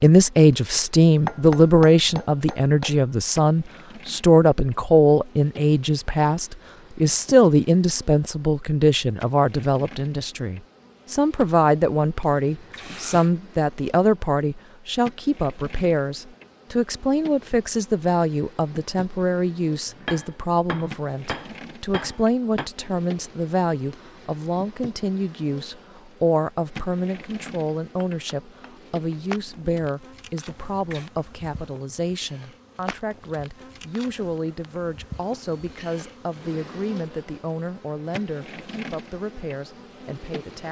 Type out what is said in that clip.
In this age of steam, the liberation of the energy of the sun, stored up in coal in ages past, is still the indispensable condition of our developed industry. Some provide that one party, some that the other party, shall keep up repairs. To explain what fixes the value of the temporary use is the problem of rent. To explain what determines the value of long-continued use or of permanent control and ownership of a use bearer is the problem of capitalization. Contract rent usually diverge also because of the agreement that the owner or lender keep up the repairs and pay the tax.